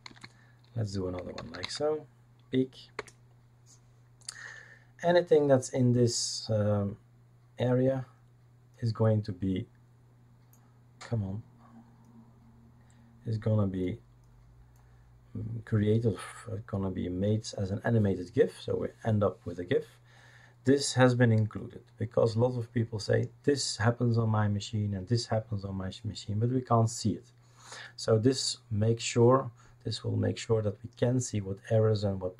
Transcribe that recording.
Let's do another one like so. Peak. Anything that's in this area is going to be, is gonna be created, gonna be made as an animated GIF, so we end up with a GIF. This has been included because a lot of people say this happens on my machine and this happens on my machine, but we can't see it. So this will make sure that we can see what errors and what